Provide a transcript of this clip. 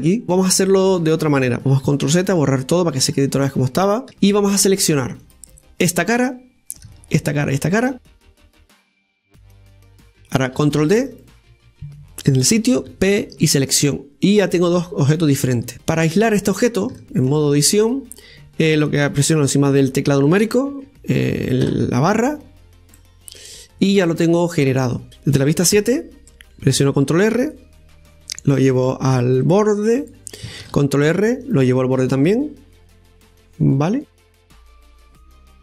Y vamos a hacerlo de otra manera. Vamos a Ctrl Z, borrar todo para que se quede otra vez como estaba. Y vamos a seleccionar esta cara, esta cara y esta cara. Ahora Control D en el sitio, P y selección. Y ya tengo dos objetos diferentes. Para aislar este objeto en modo edición, lo que presiono encima del teclado numérico, la barra, y ya lo tengo generado. Desde la vista 7, presiono Control R, lo llevo al borde, Control R, lo llevo al borde también, ¿vale?